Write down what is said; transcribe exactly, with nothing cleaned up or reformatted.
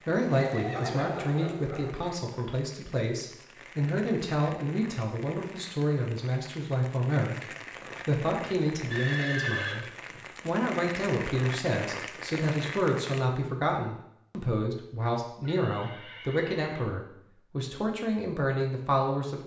Very likely as Mark journeyed with the apostle from place to place, and heard him tell and retell the wonderful story of his Master's life on earth, the thought came into the young man's mind, "Why not write down what Peter says, so that his words shall not be forgotten?" Composed whilst Nero, the wicked emperor, was torturing and burning the followers of